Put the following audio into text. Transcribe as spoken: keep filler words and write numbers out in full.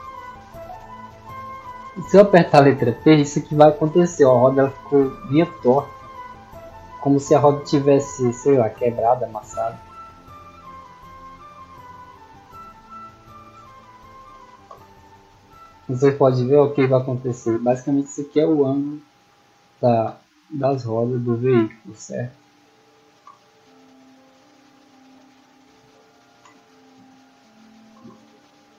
Se eu apertar a letra P, isso que vai acontecer, ó, a roda ela ficou meio torta, como se a roda tivesse, sei lá, quebrada, amassada. Vocês podem ver o que vai acontecer. Basicamente isso aqui é o ângulo da, das rodas do veículo, certo?